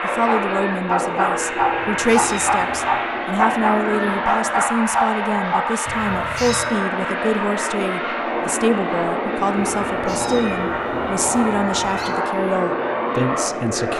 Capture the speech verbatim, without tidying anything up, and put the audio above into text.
He followed the road member's advice, retraced his steps, and half an hour later he passed the same spot again, but this time at full speed with a good horse to aid. A stable boy, who called himself a postilion, was seated on the shaft of the carriole. Dense and secure.